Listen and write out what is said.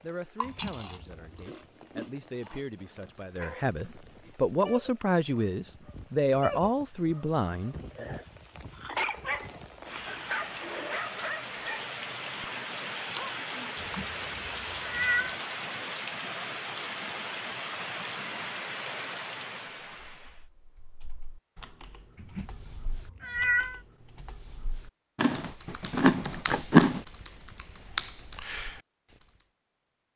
There are 3 calendars at our gate. At least they appear to be such by their habit. But what will surprise you is, they are all 3 blind.